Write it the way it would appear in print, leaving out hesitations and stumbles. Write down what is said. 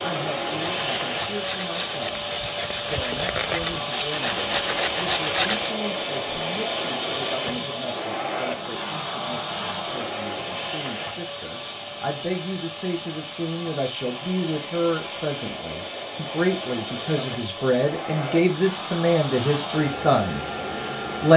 I have seen a confusion myself. Then, turning to animals, is there anything or connection to this single message that is so insignificant towards the queen's sister? I beg you to say to the queen that I shall be with her presently. Greatly because of his bread, and gave this command to his 3 sons.